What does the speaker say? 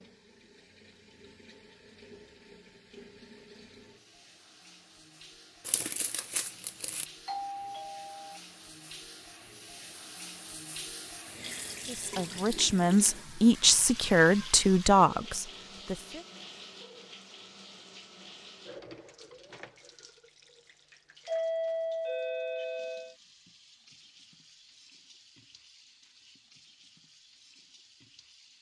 Of Richmond's each secured 2 dogs. The fifth